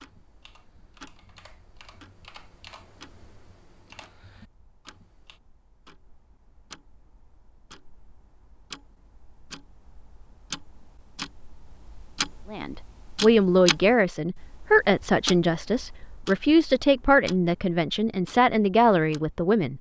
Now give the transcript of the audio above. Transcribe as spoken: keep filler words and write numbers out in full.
Land. William Lloyd Garrison, hurt at such injustice, refused to take part in the convention and sat in the gallery with the women.